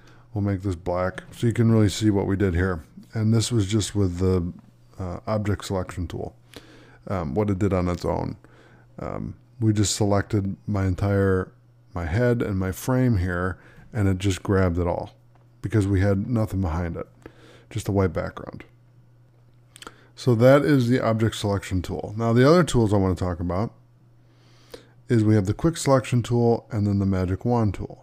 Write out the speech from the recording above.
We'll make this black so you can really see what we did here. And this was just with the object selection tool, what it did on its own. We just selected my head and my frame here, and it just grabbed it all because we had nothing behind it, just a white background. So that is the object selection tool. Now the other tools I want to talk about is we have the quick selection tool and then the magic wand tool.